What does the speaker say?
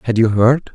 Had you heard?